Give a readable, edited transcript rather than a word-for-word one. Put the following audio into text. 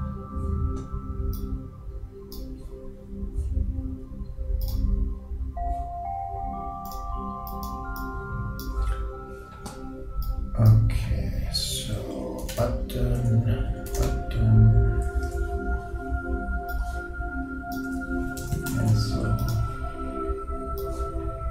Okay, so button. Also